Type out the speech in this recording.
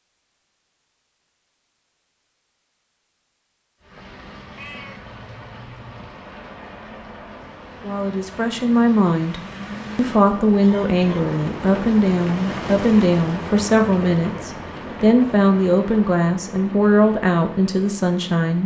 while it is fresh in my mind. He fought the window angrily, up and down, for several minutes, then found the open glass and whirled out into the sunshine.